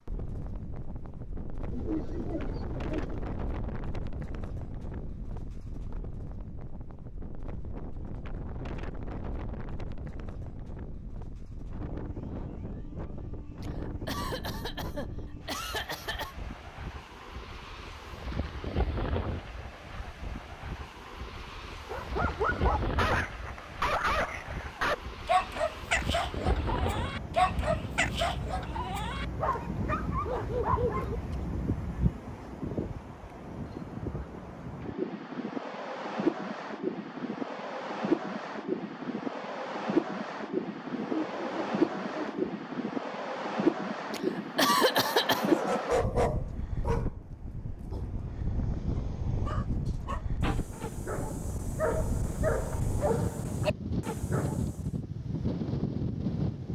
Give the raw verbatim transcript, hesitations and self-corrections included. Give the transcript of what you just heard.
(no speech)